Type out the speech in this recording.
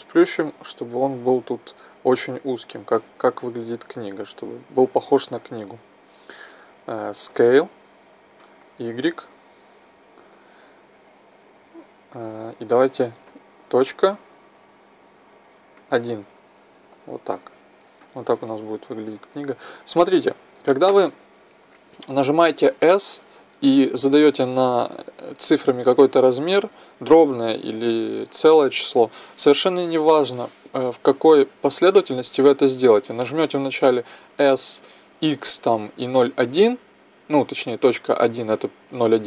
Сплющим, чтобы он был тут очень узким, как выглядит книга, чтобы был похож на книгу. Scale, Y. И давайте точка 1. Вот так. Вот так у нас будет выглядеть книга. Смотрите, когда вы нажимаете S и задаете на цифрами какой-то размер, дробное или целое число, совершенно не важно, в какой последовательности вы это сделаете. Нажмете вначале S, X там, и 0,1, ну точнее точка 1 это 0,1.